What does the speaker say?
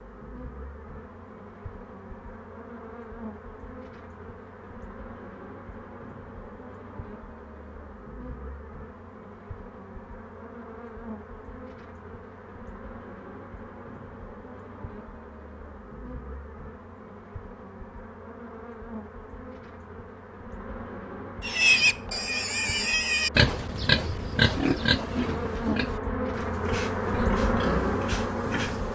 (no speech)